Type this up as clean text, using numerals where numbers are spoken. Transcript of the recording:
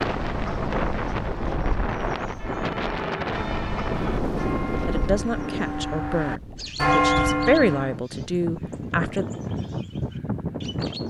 that it does not catch or burn, which it is very liable to do after